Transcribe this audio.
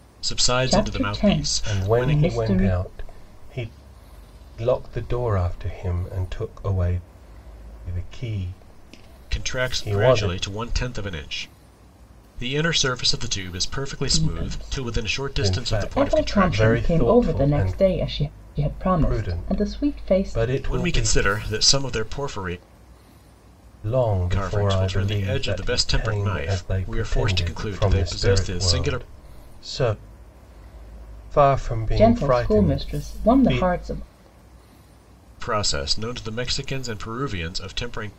subsides into the mouthpiece. And when he went out, he locked the door after him and took away the key. Contracts gradually to 1/10 of an inch. The inner surface of the tube is perfectly smooth till within a short distance of the point of contraction. Came over the next day as she had promised, and the sweet-faced... When we consider that some of their porphyry carvings will turn the edge of the best-tempered knife, we are forced to conclude that they possessed a singular... So, far from being gentle schoolmistress won the hearts of... process known to the Mexicans and Peruvians of tempering